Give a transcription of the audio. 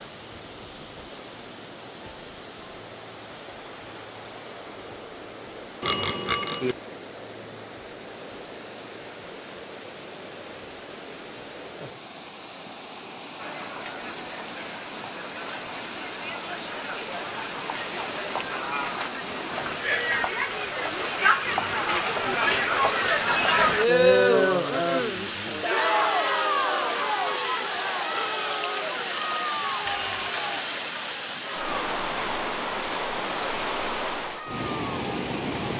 (no speech)